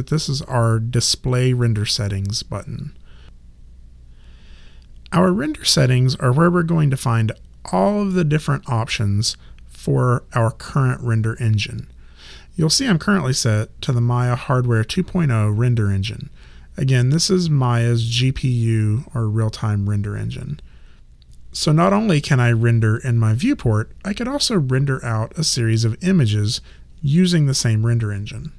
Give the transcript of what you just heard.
This is our Display Render Settings button. Our render settings are where we're going to find all of the different options for our current render engine. You'll see I'm currently set to the Maya Hardware 2.0 render engine. Again, this is Maya's GPU or real-time render engine. So not only can I render in my viewport, I could also render out a series of images using the same render engine.